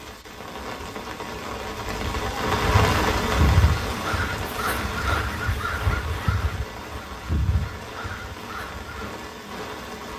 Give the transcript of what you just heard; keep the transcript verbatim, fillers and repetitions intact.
(no speech)